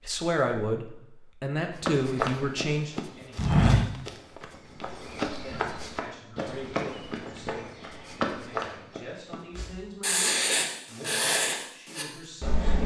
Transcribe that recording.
I swear I would. And that too, if you were changed.